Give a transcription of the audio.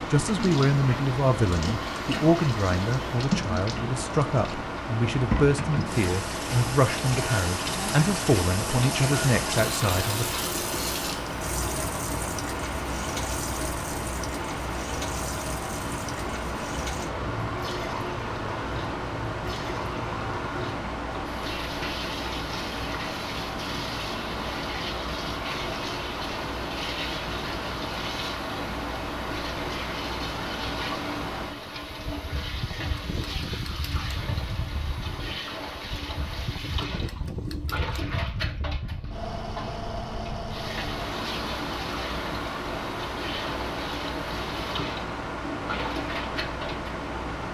Just as we were in the middle of our villainy, the organ grinder or the child would have struck up, and we should have burst into tears and have rushed from the carriage, and have fallen upon each other's necks outside on the